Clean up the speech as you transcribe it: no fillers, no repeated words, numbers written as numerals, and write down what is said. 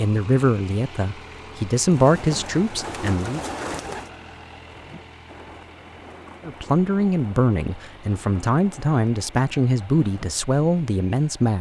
In the river Lieta, he disembarked his troops and plundering and burning, and from time to time dispatching his booty to swell the immense mass.